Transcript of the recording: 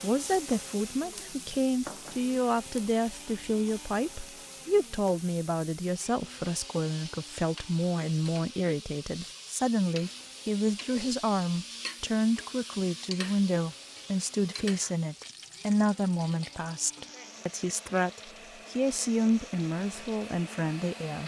Was that the footman who came to you after death to fill your pipe? You told me about it yourself. Raskolnikov felt more and more irritated. Suddenly, he withdrew his arm, turned quickly to the window, and stood facing it. Another moment passed. At his threat, he assumed a mirthful and friendly air.